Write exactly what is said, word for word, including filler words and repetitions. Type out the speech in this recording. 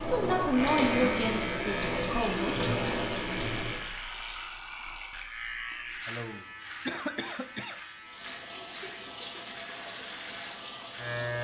Not the noise you get is cold. Hello.